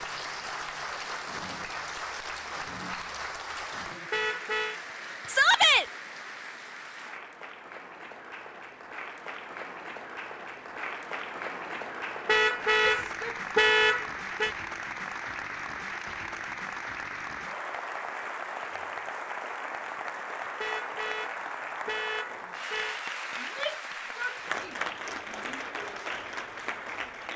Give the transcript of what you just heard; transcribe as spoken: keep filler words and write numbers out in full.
Stop it!